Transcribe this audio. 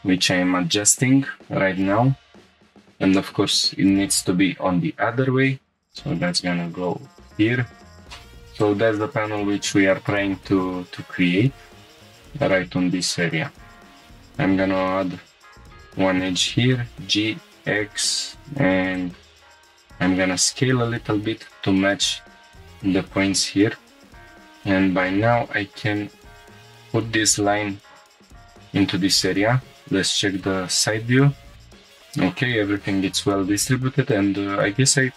which I'm adjusting right now. And of course it needs to be on the other way, so that's gonna go here. So that's the panel which we are trying to create right on this area. I'm gonna add one edge here, G, X, and I'm gonna scale a little bit to match the points here. And by now I can put this line into this area. Let's check the side view. Okay, everything is well distributed, and I guess I